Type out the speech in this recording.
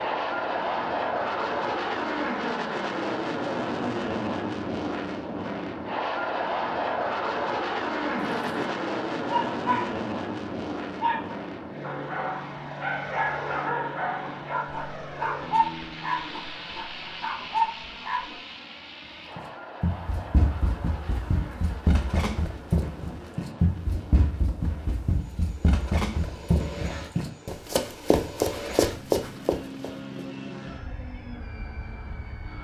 (no speech)